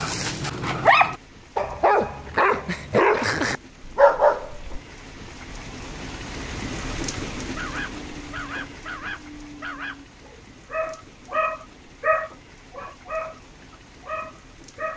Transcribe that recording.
(no speech)